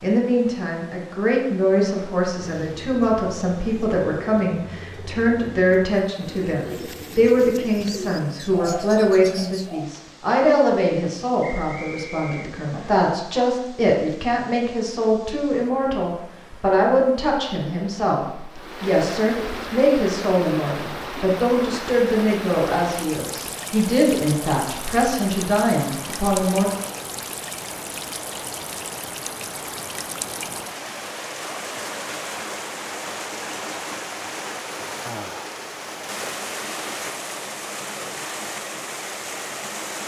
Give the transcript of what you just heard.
In the meantime, a great noise of horses and the tumult of some people that were coming turned their attention to them. They were the king's sons who were fled away from the feast. I'd elevate his soul, promptly responded the colonel. That's just it. You can't make his soul too immortal. But I wouldn't touch him himself. Yes, sir, make his soul immortal, but don't disturb the Negro as he is. He did, in fact, press him to dying upon the mortal.